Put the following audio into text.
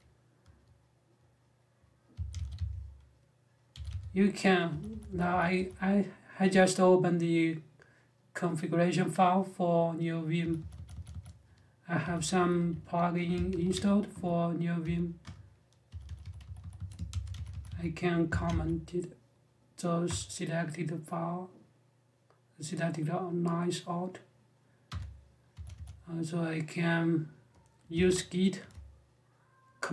You can, I just opened the configuration file for NeoVim. I have some plugin installed for NeoVim. I can comment those selected file, selected nice out. Also I can use Git